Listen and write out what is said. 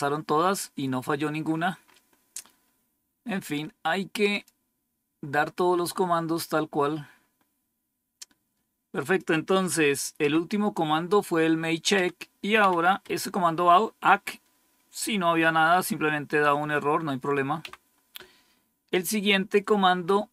pasaron todas y no falló ninguna. En fin, hay que dar todos los comandos tal cual. Perfecto, entonces el último comando fue el make check y ahora ese comando ACK, si no había nada, simplemente da un error, no hay problema. El siguiente comando